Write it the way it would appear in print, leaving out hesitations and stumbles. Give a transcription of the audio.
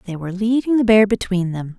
They were leading the bear between them.